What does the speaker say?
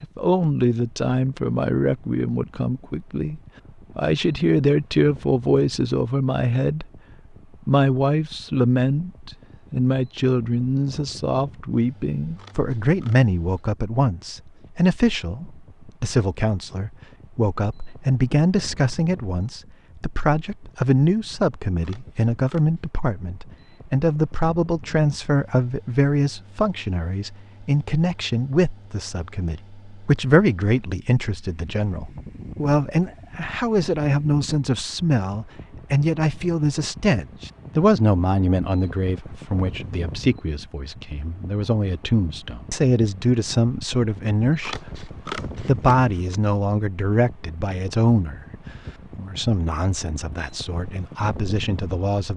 If only the time for my requiem would come quickly. I should hear their tearful voices over my head, my wife's lament, and my children's soft weeping. For a great many woke up at once. An official, a civil councillor, woke up and began discussing at once the project of a new subcommittee in a government department and of the probable transfer of various functionaries in connection with the subcommittee, which very greatly interested the general. Well, and how is it I have no sense of smell, and yet I feel there's a stench? There was no monument on the grave from which the obsequious voice came. There was only a tombstone. Say it is due to some sort of inertia. The body is no longer directed by its owner, or some nonsense of that sort in opposition to the laws of